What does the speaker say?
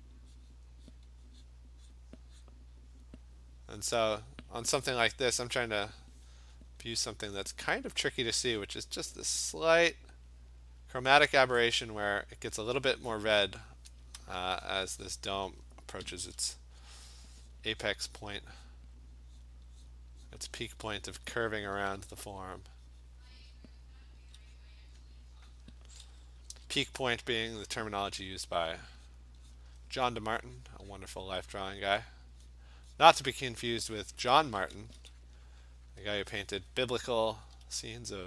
And so on something like this, I'm trying to use something that's kind of tricky to see, which is just this slight chromatic aberration where it gets a little bit more red as this dome approaches its apex point, its peak point of curving around the form. Peak point being the terminology used by John DeMartin, a wonderful life drawing guy. Not to be confused with John Martin, the guy who painted biblical scenes of